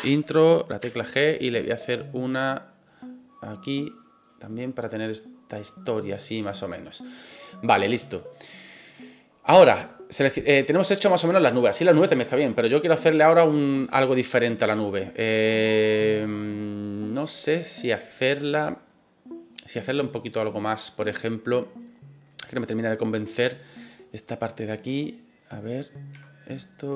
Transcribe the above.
intro, la tecla G, y le voy a hacer una aquí también para tener esta historia así más o menos. Vale, listo. Ahora, tenemos hecho más o menos las nubes. Así la nube también está bien, pero yo quiero hacerle ahora algo diferente a la nube. No sé si hacerla un poquito algo más, por ejemplo, que no me termina de convencer esta parte de aquí. A ver, esto...